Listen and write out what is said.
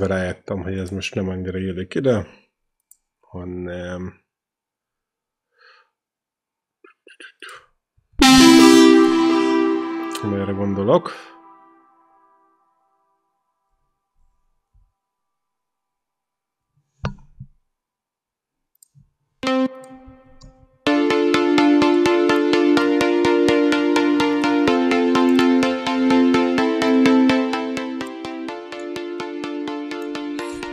rájöttem, hogy ez most nem annyira illik ide, hanem erre gondolok.